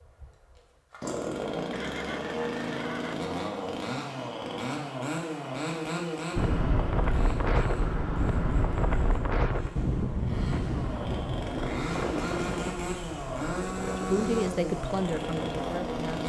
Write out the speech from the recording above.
Booty as they could plunder from the river.